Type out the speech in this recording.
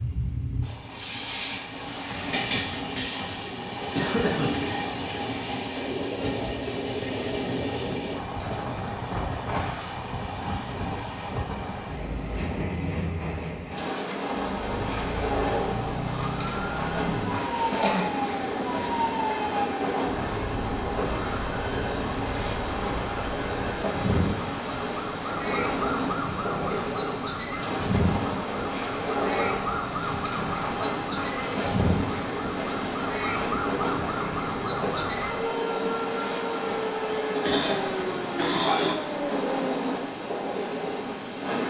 (no speech)